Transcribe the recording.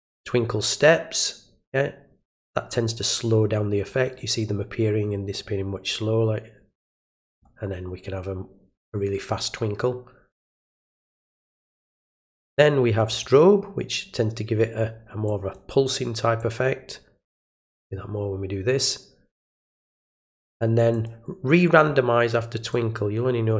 twinkle steps, yeah, that tends to slow down the effect. You see them appearing and disappearing much slower, and then we can have a really fast twinkle. Then we have strobe, which tends to give it a more of a pulsing type effect. Do that more when we do this. And then re-randomize after twinkle. You'll only notice